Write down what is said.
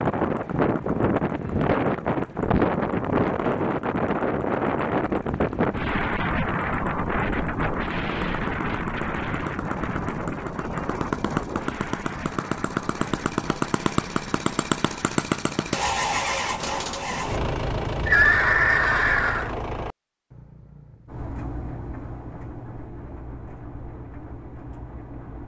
(no speech)